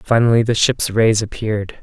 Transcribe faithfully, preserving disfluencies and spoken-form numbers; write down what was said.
Finally, the ship's rays appeared.